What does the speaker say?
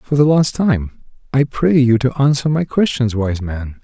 for the last time. I pray you to answer my questions, wise man.